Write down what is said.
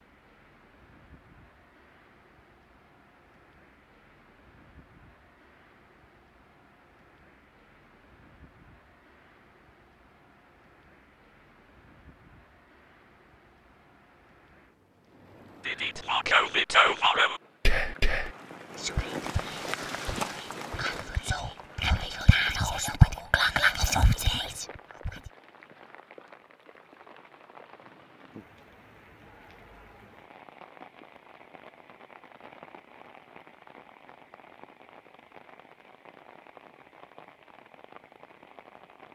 (no speech)